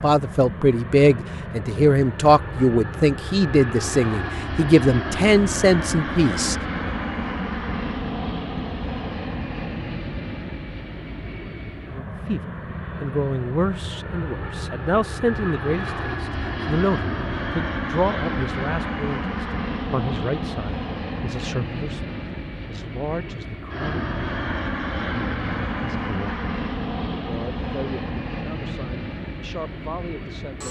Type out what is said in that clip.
father felt pretty big, and to hear him talk, you would think he did the singing. He'd give them 10 cents apiece. Fever, and growing worse and worse, had now sent in the greatest haste to the notary to draw up his last will and testament. On his right side was a circular spot, as large as the crown of his head. On the other side, a sharp volley of the center.